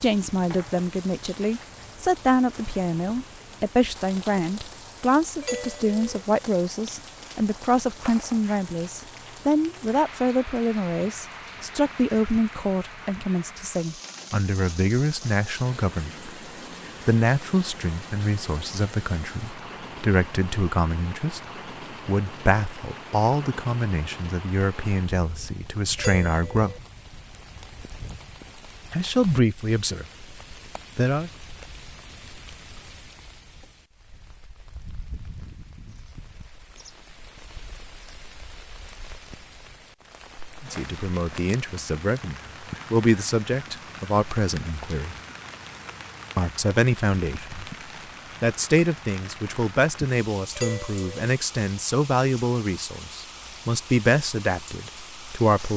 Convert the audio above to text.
Jane smiled at them good-naturedly, sat down at the piano a Bechstein grand glanced at the festoons of white roses, and the cross of crimson ramblers; then, without further preliminaries, struck the opening chord and commenced to sing. Under a vigorous national government, the natural strength and resources of the country, directed to a common interest, would baffle all the combinations of European jealousy to restrain our growth. I shall briefly observe that our to promote the interests of revenue will be the subject of our present inquiry. Marks have any foundation. That state of things which will best enable us to improve and extend so valuable a resource must be best adapted to our